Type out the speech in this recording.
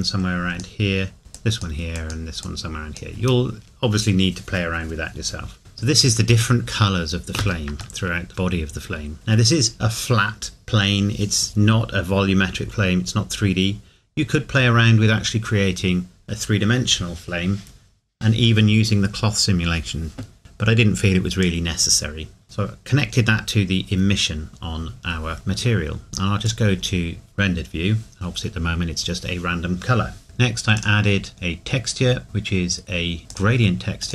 somewhere around here, this one here, and this one somewhere around here. You'll obviously need to play around with that yourself. So this is the different colours of the flame throughout the body of the flame. Now this is a flat plane, it's not a volumetric flame, it's not 3D. You could play around with actually creating a 3-dimensional flame and even using the cloth simulation, but I didn't feel it was really necessary. So I connected that to the emission on our material. And I'll just go to rendered view. Obviously at the moment it's just a random colour. Next I added a texture, which is a gradient texture.